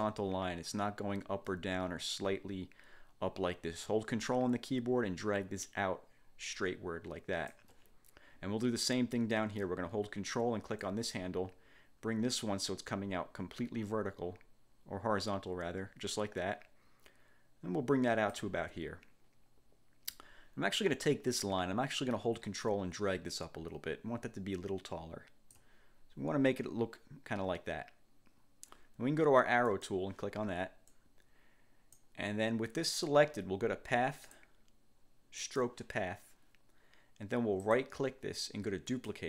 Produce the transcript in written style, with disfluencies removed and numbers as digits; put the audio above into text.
horizontal line. It's not going up or down or slightly up like this. Hold Control on the keyboard and drag this out straightward like that. And we'll do the same thing down here. We're going to hold Control and click on this handle. Bring this one so it's coming out completely vertical, or horizontal rather, just like that. And we'll bring that out to about here. I'm actually going to take this line. I'm actually going to hold Control and drag this up a little bit. I want that to be a little taller. So we want to make it look kind of like that. And we can go to our arrow tool and click on that. And then with this selected, we'll go to Path, Stroke to Path. And then we'll right click this and go to Duplicate.